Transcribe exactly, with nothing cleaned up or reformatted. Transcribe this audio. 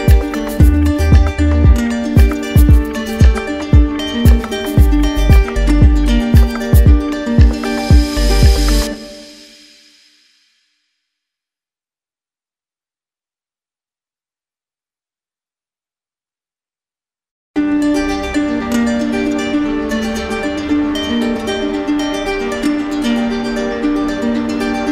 (no speech)